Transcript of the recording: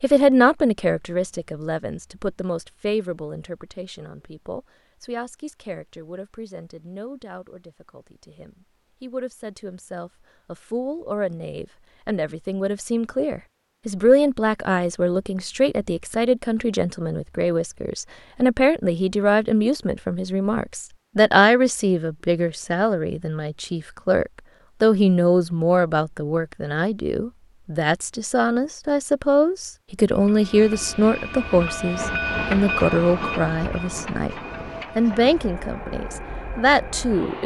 If it had not been a characteristic of Levin's to put the most favorable interpretation on people, Swiatkowski's character would have presented no doubt or difficulty to him. He would have said to himself, a fool or a knave, and everything would have seemed clear. His brilliant black eyes were looking straight at the excited country gentleman with grey whiskers, and apparently he derived amusement from his remarks. That I receive a bigger salary than my chief clerk, though he knows more about the work than I do. That's dishonest, I suppose? He could only hear the snort of the horses and the guttural cry of a snipe. And banking companies, that too